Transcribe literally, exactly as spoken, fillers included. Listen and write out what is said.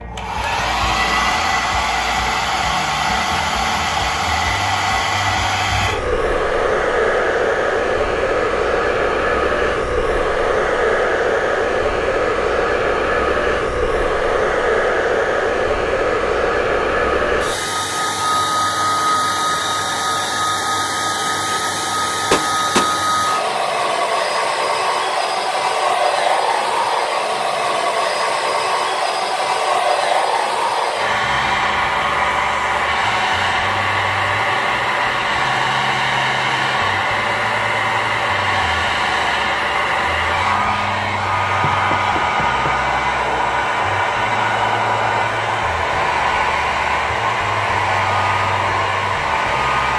(no speech)